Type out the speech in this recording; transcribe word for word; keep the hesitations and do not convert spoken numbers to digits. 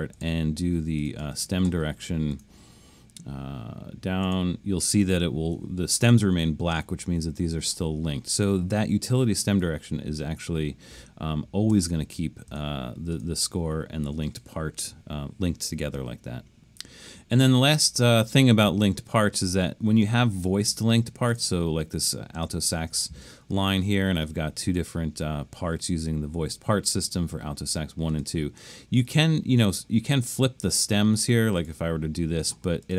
and do the uh, stem direction uh, down, you'll see that it will, the stems remain black, which means that these are still linked. So that utility stem direction is actually um, always going to keep uh, the, the score and the linked part uh, linked together like that. And then the last uh, thing about linked parts is that when you have voiced linked parts, so like this uh, alto sax line here, and I've got two different uh, parts using the voiced part system for alto sax one and two, you can, you know, you can flip the stems here, like if I were to do this, but it